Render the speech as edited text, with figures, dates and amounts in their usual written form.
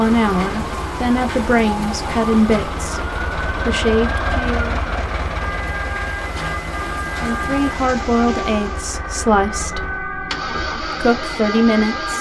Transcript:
1 hour, then at the brains cut in bits, the shaved peel, and 3 hard-boiled eggs sliced. Cook 30 minutes.